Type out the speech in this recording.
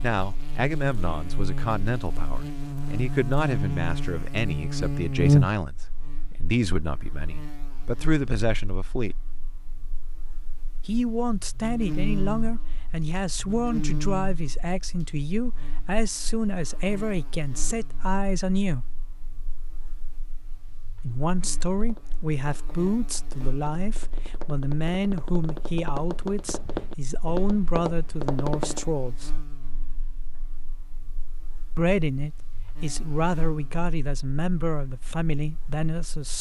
Now, Agamemnon's was a continental power, and he could not have been master of any except the adjacent islands, and these would not be many, but through the possession of a fleet. He won't stand it any longer, and he has sworn to drive his axe into you as soon as ever he can set eyes on you. In one story, we have boots to the life, while the man whom he outwits, his own brother to the Norse trolls. Bred in it, is rather regarded as a member of the family than as a